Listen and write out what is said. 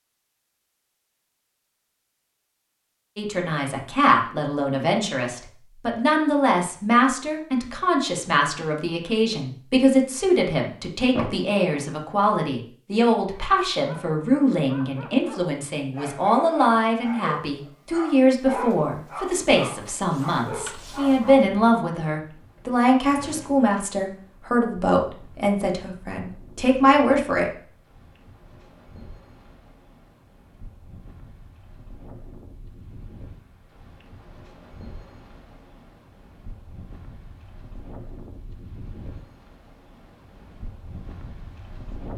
Patronize a cat, let alone a venturist, but nonetheless master and conscious master of the occasion, because it suited him to take the airs of equality. The old passion for ruling and influencing was all alive and happy. 2 years before, for the space of some months, he had been in love with her. The Lancaster schoolmaster heard of the boat and said to a friend, "Take my word for it,